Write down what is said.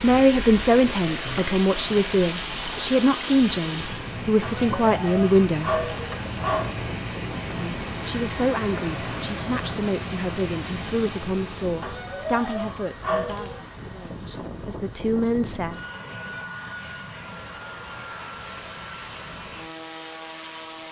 Mary had been so intent upon what she was doing that she had not seen Jane, who was sitting quietly in the window. She was so angry, she snatched the note from her bosom and threw it upon the floor, stamping her foot in embarrassment and rage, as the two men said,